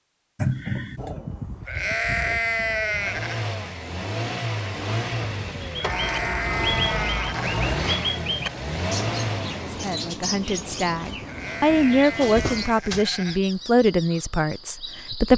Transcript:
His head like a hunted stag. I a miracle working proposition being floated in these parts, but the